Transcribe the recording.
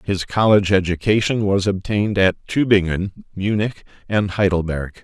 His college education was obtained at Tübingen, Munich, and Heidelberg.